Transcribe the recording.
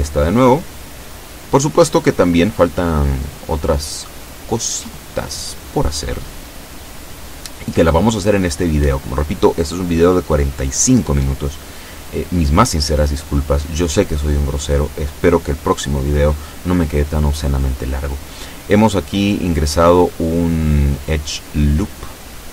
esta de nuevo. Por supuesto que también faltan otras cositas por hacer y que las vamos a hacer en este video. Como repito, este es un video de 45 minutos. Mis más sinceras disculpas, yo sé que soy un grosero, espero que el próximo video no me quede tan obscenamente largo. Hemos aquí ingresado un edge loop